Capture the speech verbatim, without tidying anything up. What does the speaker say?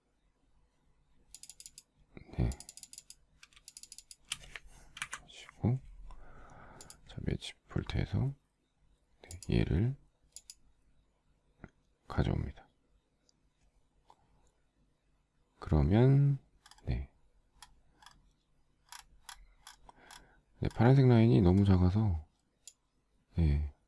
네. 하시고, 자, 매치 볼트에서 네, 얘를 가져옵니다. 그러면 네. 네, 파란색 라인이 너무 작아서 네,